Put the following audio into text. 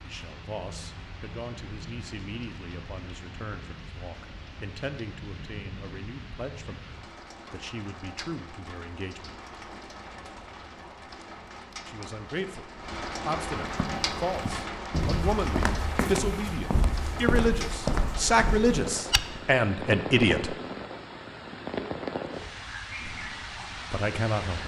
Michel Voss had gone to his niece immediately upon his return from his walk, intending to obtain a renewed pledge from her that she would be true to her engagement. She was ungrateful, obstinate, false, unwomanly, disobedient, irreligious, sacrilegious, and an idiot. But I cannot help it.